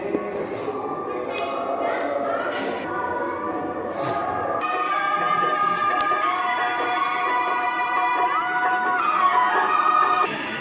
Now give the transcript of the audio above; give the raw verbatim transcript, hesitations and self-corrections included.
(no speech)